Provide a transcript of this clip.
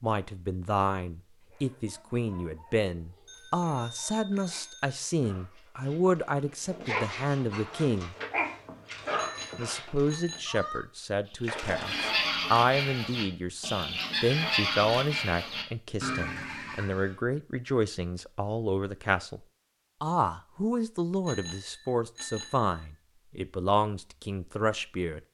might have been thine, if this queen you had been. Ah, sad must I sing, I would I'd accepted the hand of the king. The supposed shepherd said to his parents, I am indeed your son. Then he fell on his neck and kissed him, and there were great rejoicings all over the castle. Ah, who is the lord of this forest so fine? It belongs to King Thrushbeard,